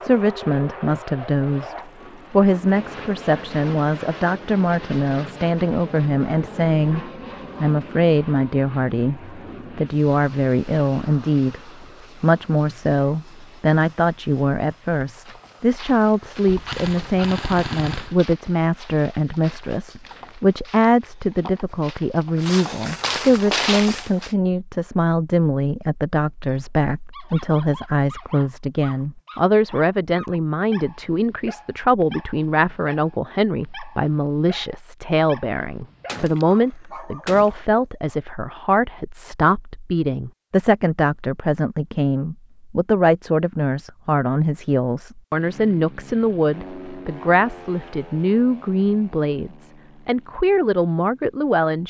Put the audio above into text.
Sir Richmond must have dozed, for his next perception was of Dr. Martineau standing over him and saying, "I'm afraid, my dear Hardy, that you are very ill indeed, much more so than I thought you were at first. This child sleeps in the same apartment with its master and mistress, which adds to the difficulty of removal." Sir Richmond continued to smile dimly at the doctor's back until his eyes closed again. Others were evidently minded to increase the trouble between Raffer and Uncle Henry by malicious tale-bearing. For the moment, the girl felt as if her heart had stopped beating. The second doctor presently came, with the right sort of nurse hard on his heels. Corners and nooks in the wood, the grass lifted new green blades, and queer little Margaret Llewellyn